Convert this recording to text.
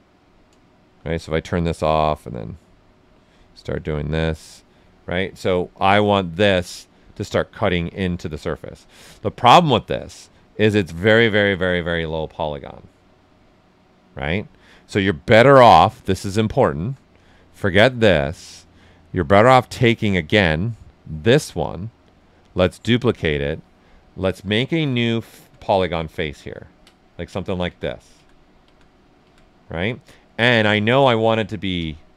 Right, so if I turn this off and then start doing this, right? So I want this to start cutting into the surface. The problem with this is it's very, very, very, very low polygon, right? So you're better off, this is important, forget this, you're better off taking, again, this one, let's duplicate it, let's make a new polygon face here, like something like this, right? And I know I want it to be